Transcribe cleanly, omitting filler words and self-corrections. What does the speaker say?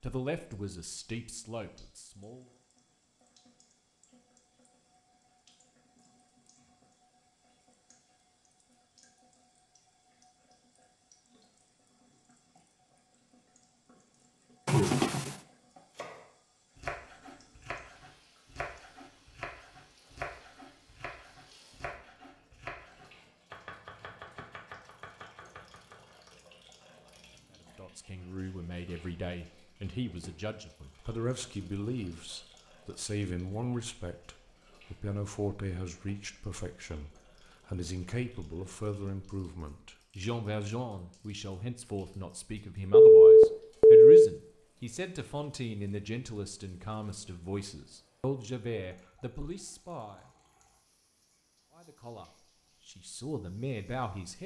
To the left was a steep slope with small... Dot's kangaroo were made every day, and he was a judge of them. Paderewski believes that, save in one respect, the pianoforte has reached perfection and is incapable of further improvement. Jean Valjean, we shall henceforth not speak of him otherwise, had risen. He said to Fantine in the gentlest and calmest of voices, "Old Javert, the police spy." By the collar, she saw the mayor bow his head.